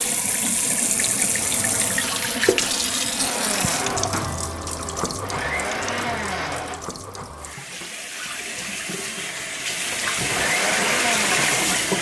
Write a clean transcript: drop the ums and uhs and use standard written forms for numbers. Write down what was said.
(no speech)